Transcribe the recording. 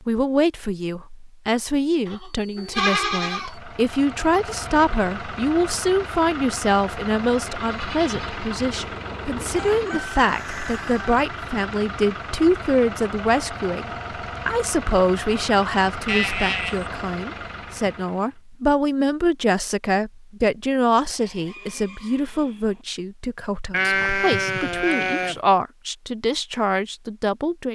We will wait for you. As for you, turning to Miss Brand, if you try to stop her, you will soon find yourself in a most unpleasant position. Considering the fact that the Bright family did 2/3 of the rescuing, I suppose we shall have to respect your claim, said Noah. But remember, Jessica, that generosity is a beautiful virtue to cultivate. Placed between each arch to discharge the double drain.